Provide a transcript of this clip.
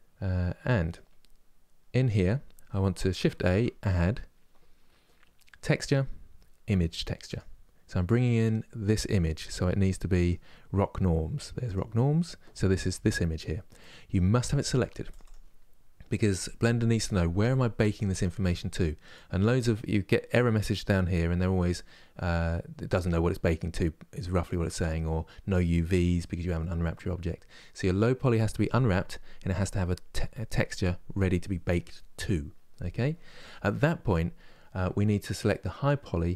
And in here, I want to Shift A, add texture, image texture. So I'm bringing in this image, so it needs to be rock norms. There's rock norms, so this is this image here. You must have it selected, because Blender needs to know where am I baking this information to. And loads of, you get error message down here and they're always, it doesn't know what it's baking to, is roughly what it's saying, or no UVs because you haven't unwrapped your object. So your low poly has to be unwrapped and it has to have a texture ready to be baked to, okay? At that point, we need to select the high poly